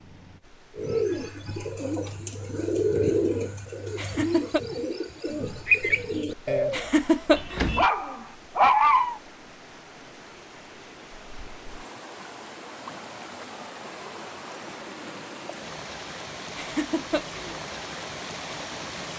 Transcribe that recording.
Yeah.